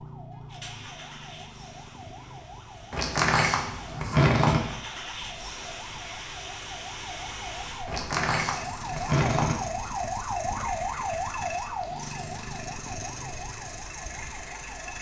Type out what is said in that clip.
(no speech)